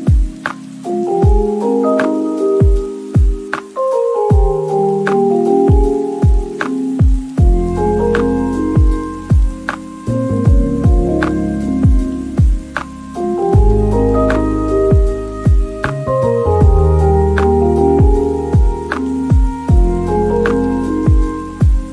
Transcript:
(no speech)